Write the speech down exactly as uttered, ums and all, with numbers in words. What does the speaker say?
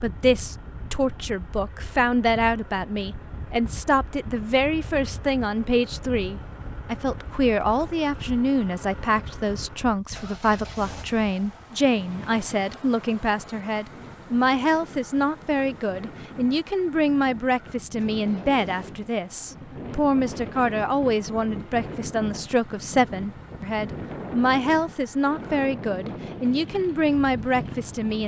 But this torture book found that out about me, and stopped it the very first thing on page three. I felt queer all the afternoon as I packed those trunks for the five o'clock train. "Jane," I said, looking past her head, "my health is not very good, and you can bring my breakfast to me in bed after this. Poor Mister Carter always wanted breakfast on the stroke of seven." Her head, "My health is not very good, and you can bring my breakfast to me